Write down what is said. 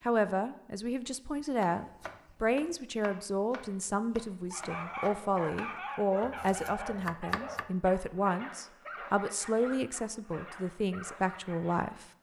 However, as we have just pointed out, brains which are absorbed in some bit of wisdom or folly, or, as it often happens, in both at once, are but slowly accessible to the things of actual life.